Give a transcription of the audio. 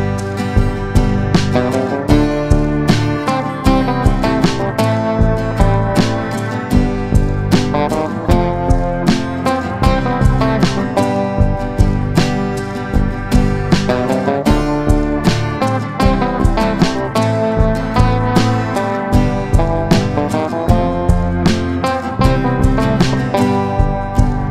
(no speech)